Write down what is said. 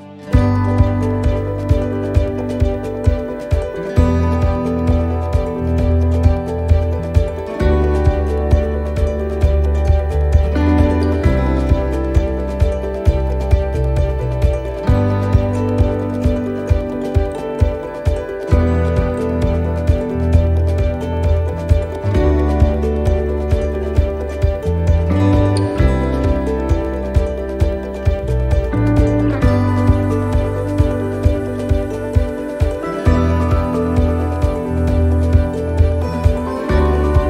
(no speech)